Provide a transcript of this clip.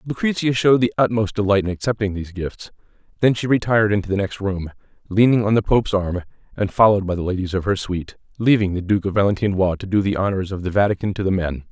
Lucrezia showed the utmost delight in accepting these gifts. Then she retired into the next room, leaning on the Pope's arm, and followed by the ladies of her suite, leaving the Duke of Valentinois to do the honors of the Vatican to the men.